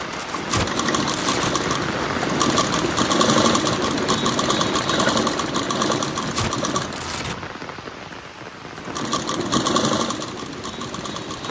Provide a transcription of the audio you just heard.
(no speech)